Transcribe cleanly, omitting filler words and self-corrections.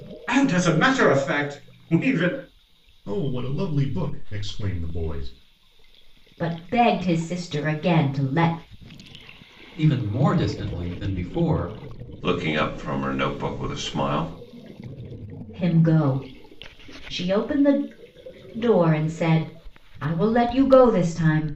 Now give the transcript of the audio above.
And as a matter of fact, we even... "Oh, what a lovely book!" exclaimed the boys. But begged his sister again to let... Even more distantly than before, looking up from her notebook with a smile, him go. She opened the door and said, "I will let you go this time,